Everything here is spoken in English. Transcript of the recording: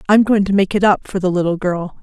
I'm going to make it up for the little girl